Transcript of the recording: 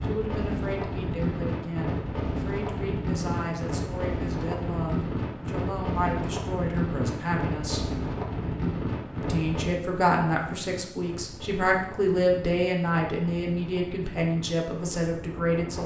He would have been afraid to meet David again, afraid to read in his eyes that story of his dead love, which alone might have destroyed her present happiness. Indeed, she had forgotten that for 6 weeks she practically lived day and night in the immediate companionship of a set of degraded souls.